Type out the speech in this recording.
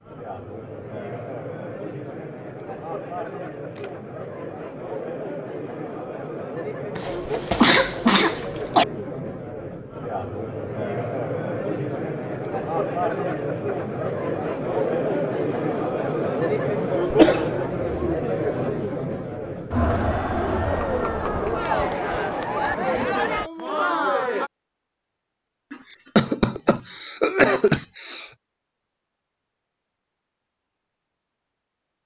(no speech)